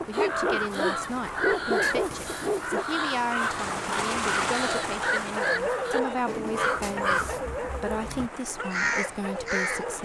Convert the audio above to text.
We hoped to get in last night, couldn't fetch it, so here we are in time for the end of the delegation anyway. Some of our boys have failed, but I think this one is going to be a success.